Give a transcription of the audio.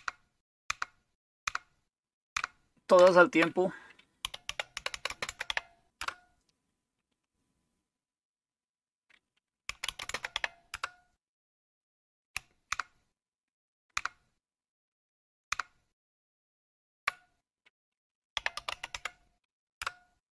Todas al tiempo.